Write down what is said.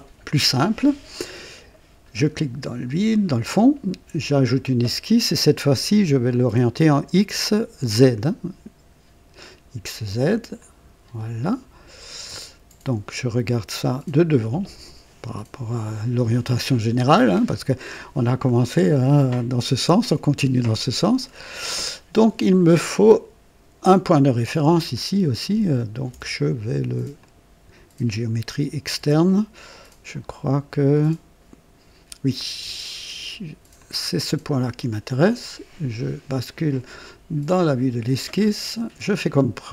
plus simple. Je clique dans le vide, dans le fond, j'ajoute une esquisse et cette fois-ci je vais l'orienter en XZ. XZ, voilà. Donc je regarde ça de devant par rapport à l'orientation générale, parce qu'on a commencé dans ce sens, on continue dans ce sens. Donc il me faut un point de référence ici aussi, donc je vais une géométrie externe, je crois que oui, c'est ce point-là qui m'intéresse. Je bascule dans la vue de l'esquisse. Je fais comme